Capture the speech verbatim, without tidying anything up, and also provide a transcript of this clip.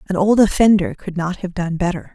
An old offender could not have done better.